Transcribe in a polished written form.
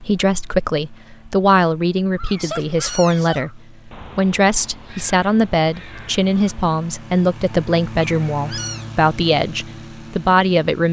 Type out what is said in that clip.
He dressed quickly, the while reading repeatedly his foreign letter. When dressed, he sat on the bed, chin in his palms, and looked at the blank bedroom wall. About the edge. The body of it remained